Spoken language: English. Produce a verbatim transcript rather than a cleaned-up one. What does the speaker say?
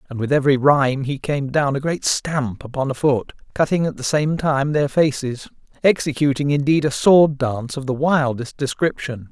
and with every rhyme he came down a great stamp upon a foot, cutting at the same time their faces, executing indeed a sword dance of the wildest description.